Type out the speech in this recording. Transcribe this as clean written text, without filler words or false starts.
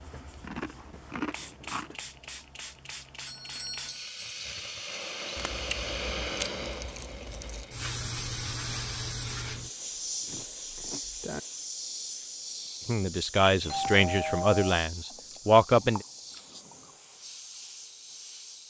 The disguise of strangers from other lands walk up and